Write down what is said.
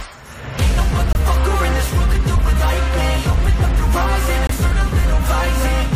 (no speech)